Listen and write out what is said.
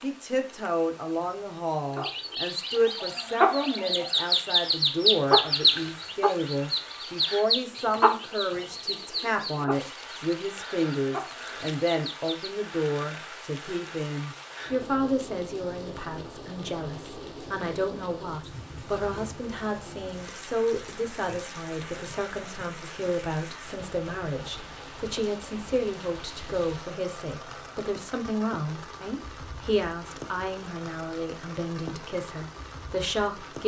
He tiptoed along the hall and stood for several minutes outside the door of the east gable before he summoned courage to tap on it with his fingers and then open the door to peep in. Your father says you were in the parks and jealous, and I don't know what, but her husband had seemed so dissatisfied with the circumstances hereabout since their marriage that she had sincerely hoped to go for his sake. But there's something wrong, eh? He asked, eyeing her narrowly and bending to kiss her. The shock